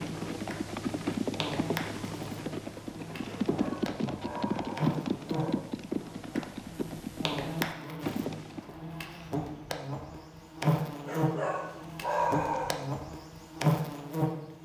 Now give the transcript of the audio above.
(no speech)